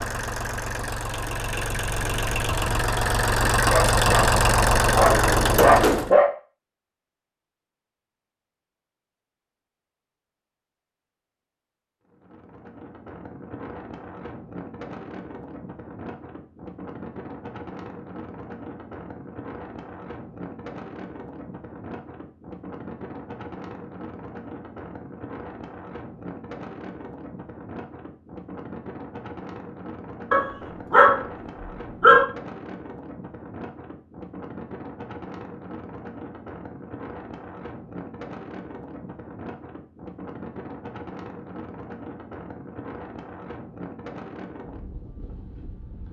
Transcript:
(no speech)